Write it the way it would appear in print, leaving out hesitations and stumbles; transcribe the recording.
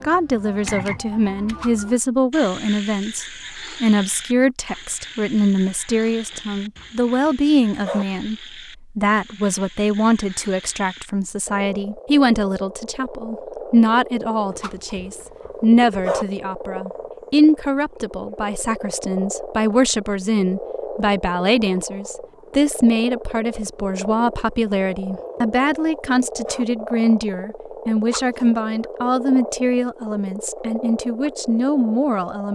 God delivers over to men his visible will in events, an obscure text written in a mysterious tongue, the well-being of man. That was what they wanted to extract from society. He went a little to chapel, not at all to the chase, never to the opera. Incorruptible by sacristans, by worshippers in, by ballet dancers. This made a part of his bourgeois popularity, a badly constituted grandeur in which are combined all the material elements and into which no moral element